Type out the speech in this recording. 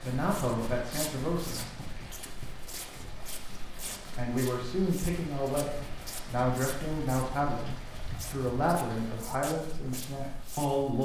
Venato at Santa Rosa. And we were soon picking our way, now drifting, now paddling, through a labyrinth of islands and snags.